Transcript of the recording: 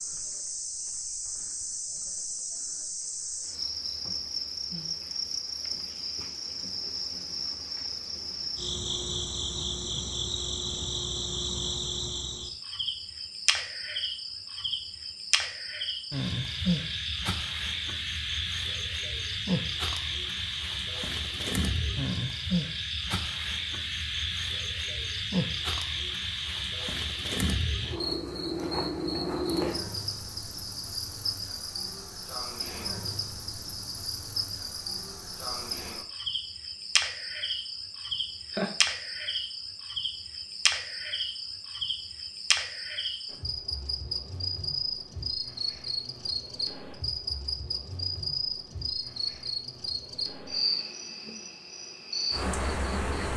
(no speech)